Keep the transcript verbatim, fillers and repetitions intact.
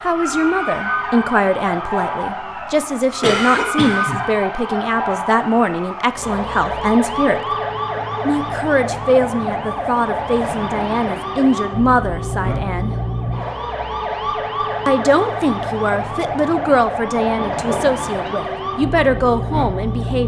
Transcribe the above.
"How is your mother?" inquired Anne politely, just as if she had not seen Missus Barry picking apples that morning in excellent health and spirit. "My courage fails me at the thought of facing Diana's injured mother," sighed Anne. "I don't think you are a fit little girl for Diana to associate with. You better go home and behave